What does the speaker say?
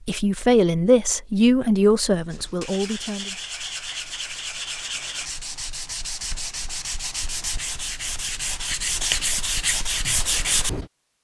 If you fail in this, you and your servants will all be turned into...